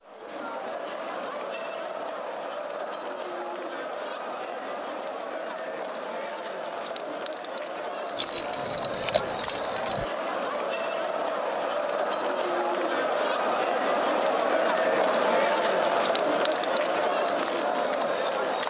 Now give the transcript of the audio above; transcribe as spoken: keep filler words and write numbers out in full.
(no speech)